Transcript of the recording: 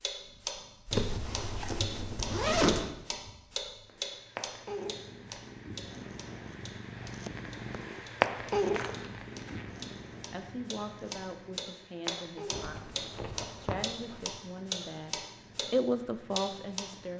As he walked about with his hands in his pockets, chatting with this one and that, it was the false and hysterical